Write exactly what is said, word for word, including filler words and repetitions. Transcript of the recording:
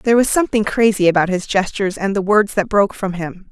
There was something crazy about his gestures and the words that broke from him.